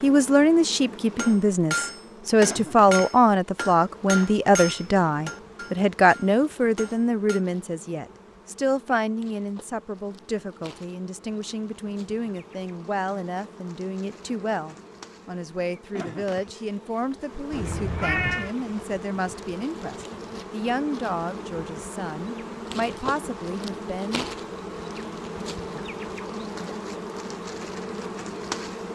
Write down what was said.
He was learning the sheep-keeping business, so as to follow on at the flock when the other should die, but had got no further than the rudiments as yet, still finding an insuperable difficulty in distinguishing between doing a thing well enough and doing it too well. On his way through the village, he informed the police, who thanked him and said there must be an inquest. The young dog, George's son, might possibly have been